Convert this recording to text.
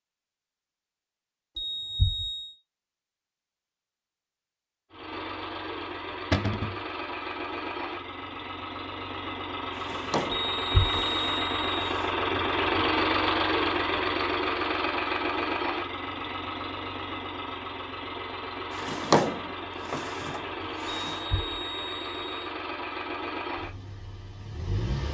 (no speech)